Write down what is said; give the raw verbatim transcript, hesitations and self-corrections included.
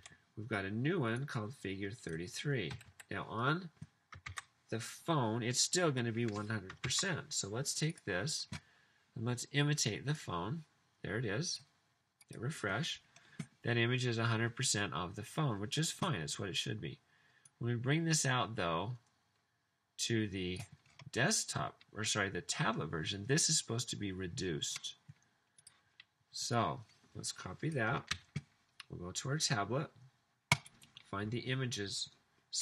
we've got a new one called figure thirty-three. Now on the phone, it's still going to be one hundred percent. So let's take this and let's imitate the phone. There it is. Hit refresh. That image is one hundred percent of the phone, which is fine. It's what it should be. When we bring this out, though, to the desktop, or sorry, the tablet version, this is supposed to be reduced. So let's copy that. We'll go to our tablet, find the images